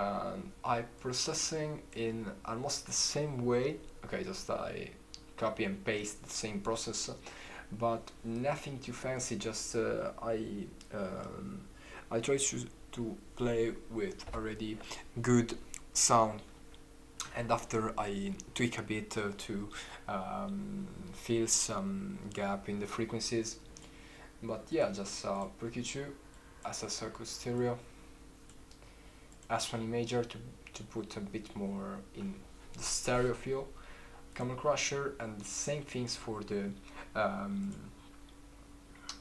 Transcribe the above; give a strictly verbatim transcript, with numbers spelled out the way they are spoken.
and I processing in almost the same way. Okay, just I copy and paste the same process, but nothing too fancy. Just uh, I um, I try to to play with already good sound, and after I tweak a bit uh, to um, fill some gap in the frequencies. But yeah, just uh, Pro Q two as a circuit stereo, S one imager to, to put a bit more in the stereo feel, Camel Crusher, and the same things for the um,